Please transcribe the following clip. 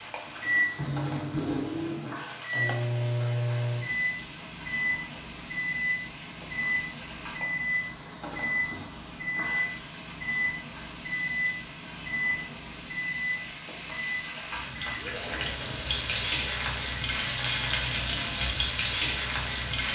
(no speech)